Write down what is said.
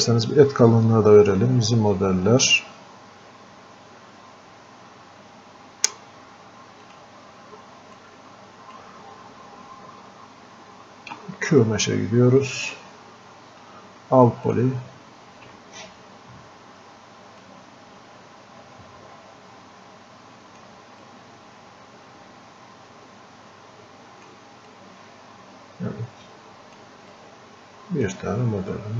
Bir et kalınlığı da verelim. Bizim modeller. Q-Mesh'e gidiyoruz. Alt poly. Evet. Bir tane modelimiz.